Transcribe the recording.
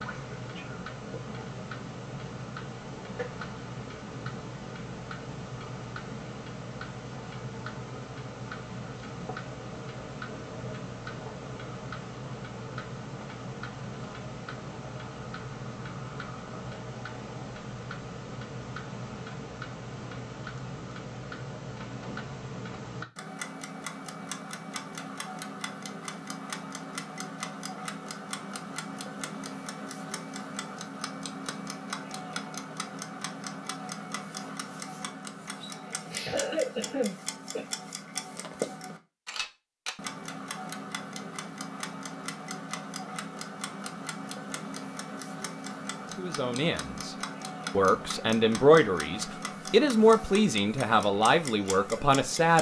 To his own ends, works and embroideries, it is more pleasing to have a lively work upon a sad